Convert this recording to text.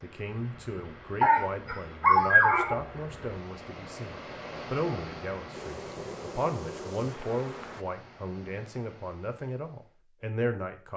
They came to a great wide plain, where neither stock nor stone was to be seen, but only the gallows tree, upon which one poor wight hung dancing upon nothing at all, and there night caught him.